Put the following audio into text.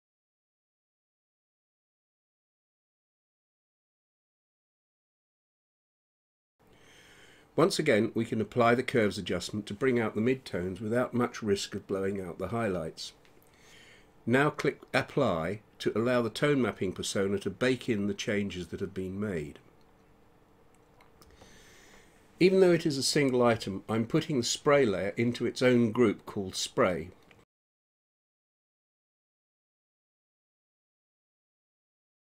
Once again, we can apply the curves adjustment to bring out the mid-tones without much risk of blowing out the highlights. Now click Apply to allow the tone mapping persona to bake in the changes that have been made. Even though it is a single item, I'm putting the spray layer into its own group called Spray.